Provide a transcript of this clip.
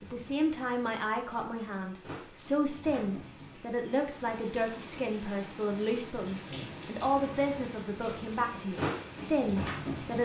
At the same time my eye caught my hand, so thin that it looked like a dirty skin purse full of loose buttons, and all the business of the book came back to me, thin, that it